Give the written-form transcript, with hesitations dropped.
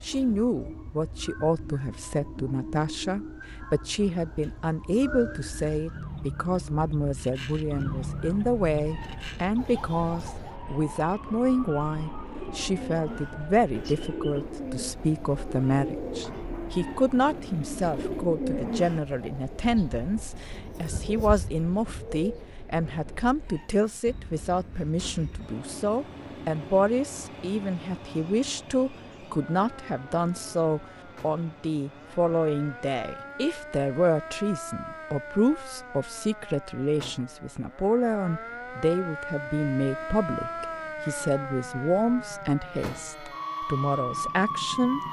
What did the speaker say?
She knew what she ought to have said to Natasha, but she had been unable to say it because Mademoiselle Bourienne was in the way and because, without knowing why, she felt it very difficult to speak of the marriage. He could not himself go to the general in attendance, as he was in Mufti and had come to Tilsit without permission to do so, and Boris, even had he wished to, could not have done so on the following day. If there were treason or proofs of secret relations with Napoleon, they would have been made public, he said with warmth and haste. Tomorrow's action